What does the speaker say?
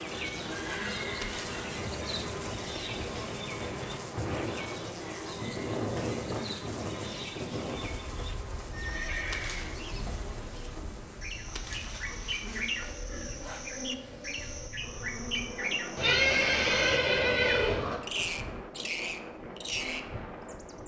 (no speech)